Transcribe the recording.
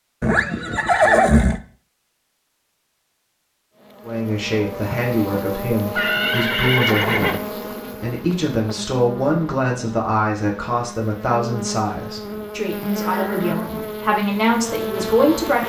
Wang and shaped the handiwork of him whose boons are hidden, and each of them stole one glance of the eyes that cost them 1,000 sighs. Drayton was out of the room, having announced that he was going to breakfast